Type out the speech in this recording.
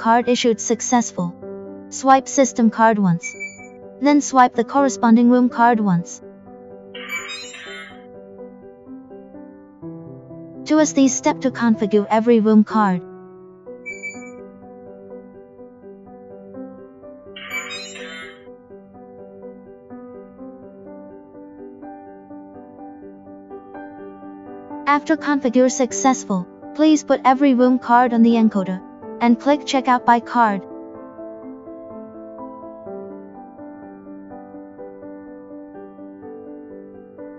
Card issued successful. Swipe system card once. Then swipe the corresponding room card once. Do as these steps to configure every room card. After configure successful, please put every room card on the encoder, and click Checkout by Card.